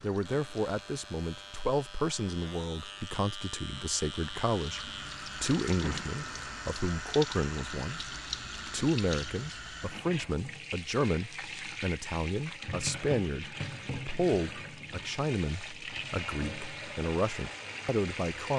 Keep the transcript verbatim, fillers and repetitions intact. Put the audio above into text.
There were therefore at this moment twelve persons in the world who constituted the sacred Kalish. Two Englishmen, of whom Corcoran was one, two Americans, a Frenchman, a German, an Italian, a Spaniard, a Pole, a Chinaman, a Greek, and a Russian, shadowed by